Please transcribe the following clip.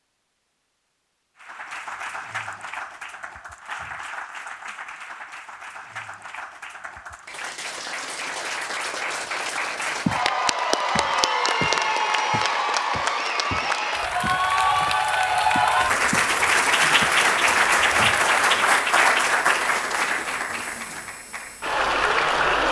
(no speech)